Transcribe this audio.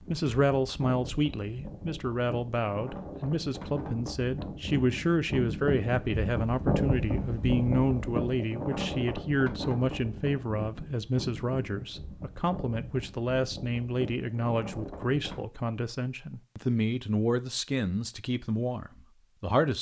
Mrs. Rattle smiled sweetly, Mr. Rattle bowed, and Mrs. Clubman said she was sure she was very happy to have an opportunity of being known to a lady which she adhered so much in favor of as Mrs. Rogers, a compliment which the last-named lady acknowledged with graceful condescension. The meat and wore the skins to keep them warm. The hardest